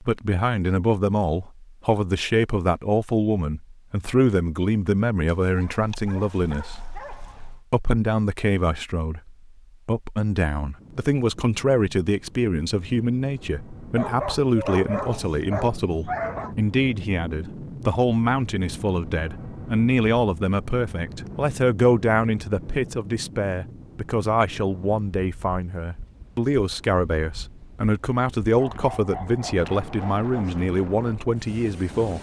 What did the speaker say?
But behind and above them all hovered the shape of that awful woman, and through them gleamed the memory of her entrancing loveliness. Up and down the cave I strode. Up and down. The thing was contrary to the experience of human nature, and absolutely and utterly impossible. Indeed, he added, the whole mountain is full of dead, and nearly all of them are perfect. Let her go down into the pit of despair, because I shall one day find her. Leo's Scarabaeus, and had come out of the old coffer that Vinci had left in my rooms nearly 21 years before.